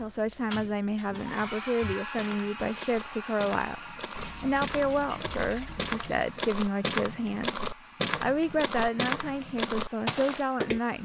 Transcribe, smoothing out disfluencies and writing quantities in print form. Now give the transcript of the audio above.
Till such time as I may have an opportunity of sending you by ship to Carlisle. And now farewell, sir, he said, giving Archie his hand. I regret that no kind chance of so gallant a knight